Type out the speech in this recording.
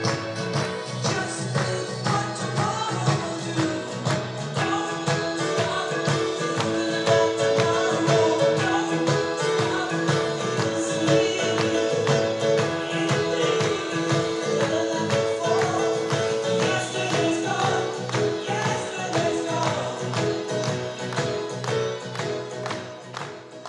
(no speech)